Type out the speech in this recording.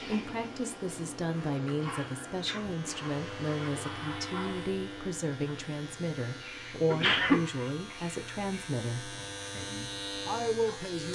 In practice, this is done by means of a special instrument known as a continuity preserving transmitter, or usually as a transmitter. I will pay you